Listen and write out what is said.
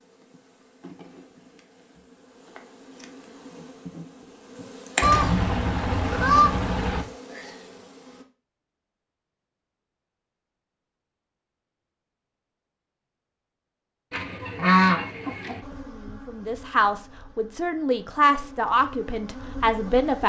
From this house would certainly class the occupant as a benefactor.